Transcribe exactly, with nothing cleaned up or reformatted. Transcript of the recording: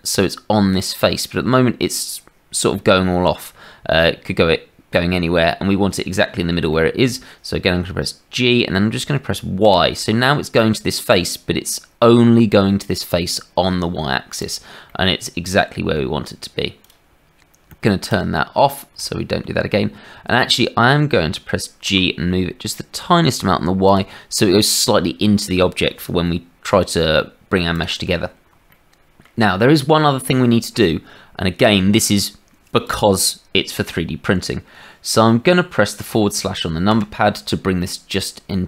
so it's on this face, but at the moment it's sort of going all off. Uh, it could go it going anywhere, and we want it exactly in the middle where it is. So again, I'm going to press G, and then I'm just going to press Y. So now it's going to this face, but it's only going to this face on the Y-axis, and it's exactly where we want it to be. I'm going to turn that off so we don't do that again. And actually, I am going to press G and move it just the tiniest amount on the Y, so it goes slightly into the object for when we try to bring our mesh together. Now, there is one other thing we need to do, and again, this is because it's for three D printing. So I'm going to press the forward slash on the number pad to bring this just in